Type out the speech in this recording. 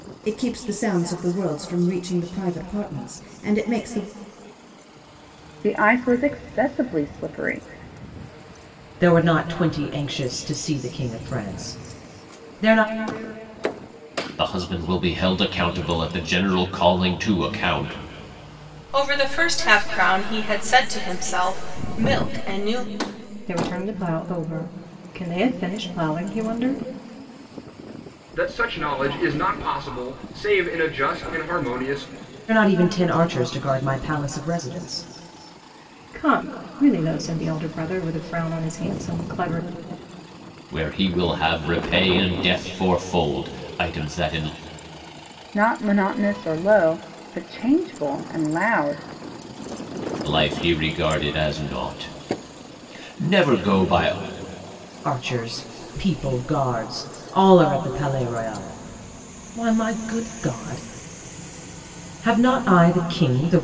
It keeps the sounds of the worlds from reaching the private apartments, and it makes the ice was excessively slippery. There were not 20 anxious to see the King of France. They're not... The husband will be held accountable at the general calling to account. Over the first half-crown he had said to himself, milk and new... They were turning the plow over. Can they have finished plowing, he wondered? That such knowledge is not possible, save in a just and harmonious... There are not even 10 archers to guard my palace of residence. Come, really though, said the elder brother with a frown on his handsome, clever... Where he will have repay and death fourfold, items that in... Not monotonous or low, but changeful and loud. Life he regarded as naught. Never go by... Archers, people, guards, all are at the Palais Royal. Why, my good God, have not I the king, the